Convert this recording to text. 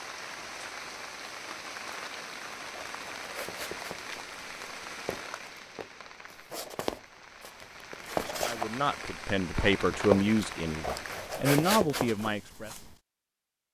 I would not put pen to paper to amuse anyone, and the novelty of my expression